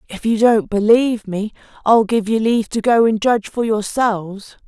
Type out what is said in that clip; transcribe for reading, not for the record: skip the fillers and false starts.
If you don't believe me, I'll give you leave to go and judge for yourselves.